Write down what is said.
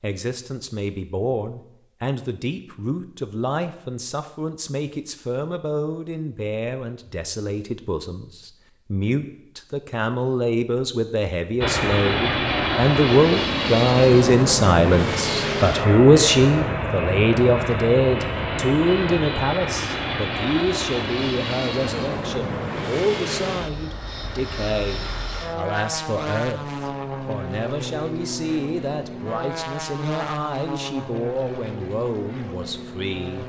Existence may be born, and the deep root of life and sufferance make its firm abode in bare and desolated bosoms. Mute the camel labours with the heaviest load, and the wolf dies in silence. But who was she, the lady of the dead, tombed in a palace? But these shall be her resurrection, all beside decay. Alas for earth, for never shall we see that brightness in her eyes she bore when Rome was free.